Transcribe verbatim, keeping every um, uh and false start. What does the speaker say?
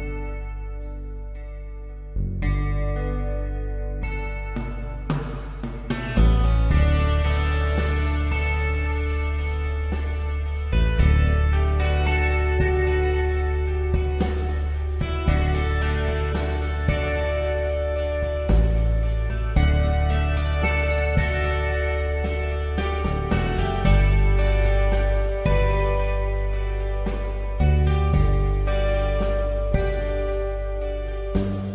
(no speech)